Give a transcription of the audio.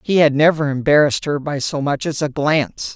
He had never embarrassed her by so much as a glance.